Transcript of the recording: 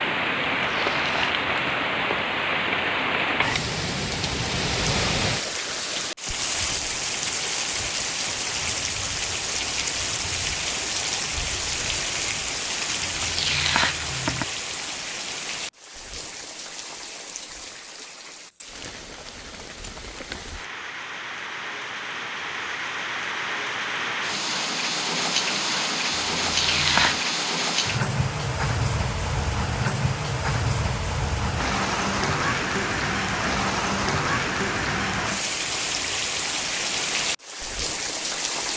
(no speech)